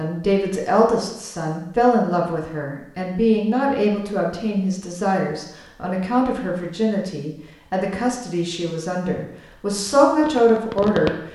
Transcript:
David's eldest son, fell in love with her, and being not able to obtain his desires on account of her virginity and the custody she was under, was so much out of order